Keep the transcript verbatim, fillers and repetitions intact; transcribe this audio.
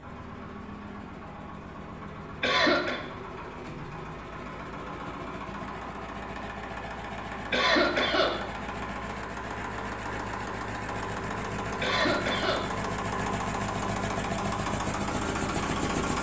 (no speech)